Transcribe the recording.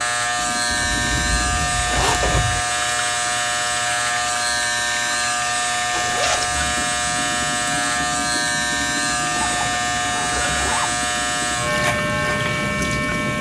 (no speech)